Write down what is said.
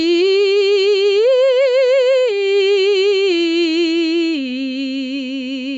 (no speech)